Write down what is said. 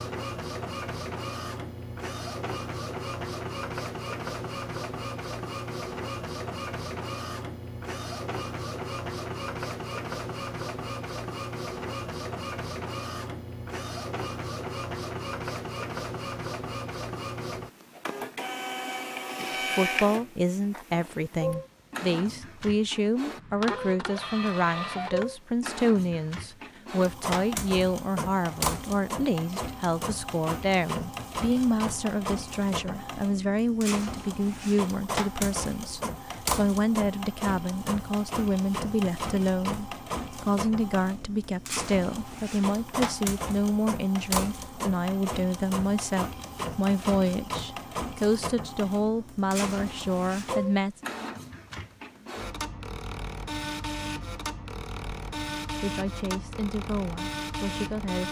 Football isn't everything. These, we assume, are recruited from the ranks of those Princetonians who have tied Yale or Harvard, or at least held the score down. Being master of this treasure, I was very willing to be good humour to the persons, so I went out of the cabin and caused the women to be left alone, causing the guard to be kept still, that they might receive no more injury than I would do them myself. My voyage coasted the whole Malabar shore, had met which I chased into Goa, where she got out